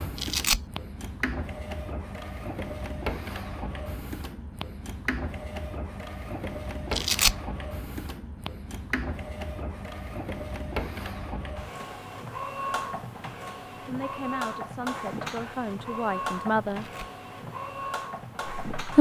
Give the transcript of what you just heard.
They came out at sunset to go home to wife and mother.